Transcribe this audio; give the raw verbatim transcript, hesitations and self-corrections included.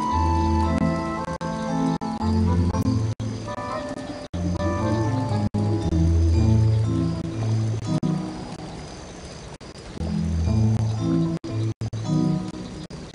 (no speech)